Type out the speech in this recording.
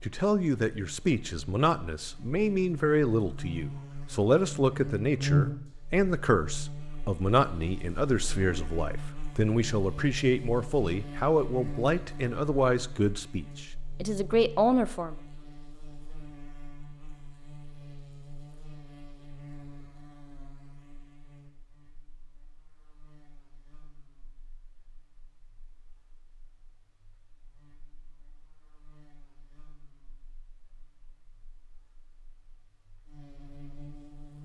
To tell you that your speech is monotonous may mean very little to you, so let us look at the nature and the curse of monotony in other spheres of life. Then we shall appreciate more fully how it will blight an otherwise good speech. It is a great honor for me.